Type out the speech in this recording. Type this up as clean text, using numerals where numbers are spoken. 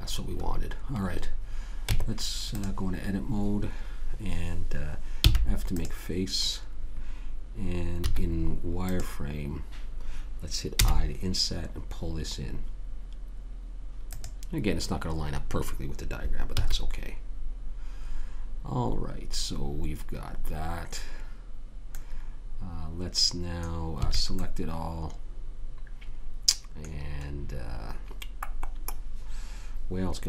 That's what we wanted. All right, let's go into edit mode, and I have to make face, and in wireframe, let's hit I to inset and pull this in. Again, it's not going to line up perfectly with the diagram, but that's okay. All right, so we've got that. Let's now select it all, and well, it's going